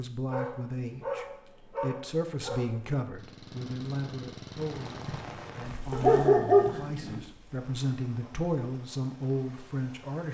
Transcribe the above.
was black with age, its surface being covered with elaborate gold and ornamental devices representing the toil of some old French artisan.